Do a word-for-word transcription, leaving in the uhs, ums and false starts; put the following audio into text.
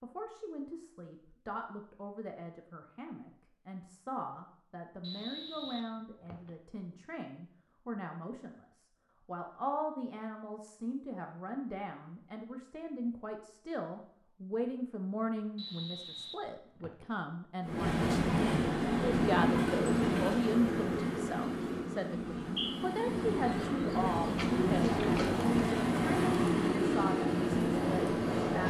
Before she went to sleep, Dot looked over the edge of her hammock and saw that the merry-go-round and the tin train were now motionless, while all the animals seemed to have run down and were standing quite still, waiting for the morning when Mister Split would come and would gather those before he improved himself, said the Queen, for then he had chewed all two heads. Saw that Mister Split sat